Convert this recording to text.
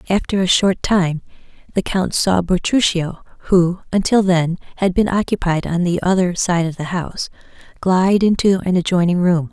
After a short time, the Count saw Bertuccio, who, until then, had been occupied on the other side of the house, glide into an adjoining room.